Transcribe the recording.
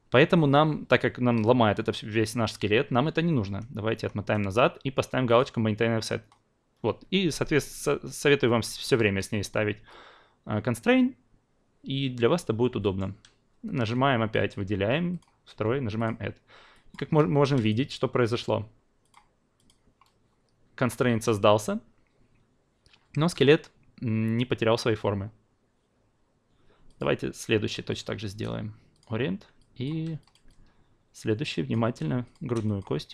Поэтому нам, так как нам ломает это весь наш скелет, нам это не нужно. Давайте отмотаем назад и поставим галочку Maintain Offset. Вот. И, соответственно, советую вам все время с ней ставить Constraint. И для вас это будет удобно. Нажимаем опять, выделяем строй, нажимаем Add. И как мы можем видеть, что произошло. Constraint создался, но скелет не потерял своей формы. Давайте следующий точно так же сделаем. Orient. И следующий внимательно грудную кость.